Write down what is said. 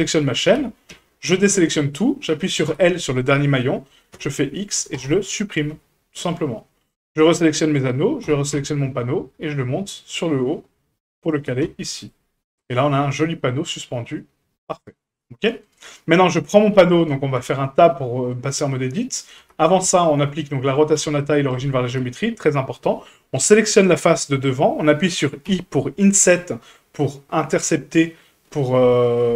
sélectionne ma chaîne, je désélectionne tout, j'appuie sur L sur le dernier maillon, je fais X et je le supprime, tout simplement. Je resélectionne mes anneaux, je resélectionne mon panneau et je le monte sur le haut pour le caler ici. Et là, on a un joli panneau suspendu. Parfait. Ok. Maintenant, je prends mon panneau, donc on va faire un tab pour passer en mode edit. Avant ça, on applique donc la rotation de la taille et l'origine vers la géométrie, très important. On sélectionne la face de devant, on appuie sur I pour Inset, pour intercepter, pour